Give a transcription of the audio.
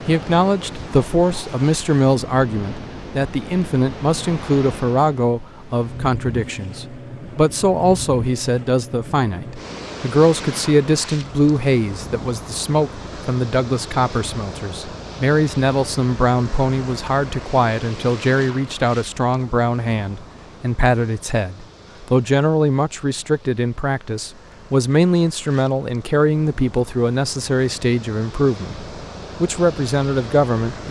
He acknowledged the force of Mr. Mill's argument that the infinite must include a farrago of contradictions. But so also, he said, does the finite. The girls could see a distant blue haze that was the smoke from the Douglas copper smelters. Mary's nettlesome brown pony was hard to quiet until Jerry reached out a strong brown hand and patted its head. Though generally much restricted in practice, was mainly instrumental in carrying the people through a necessary stage of improvement. Which representative government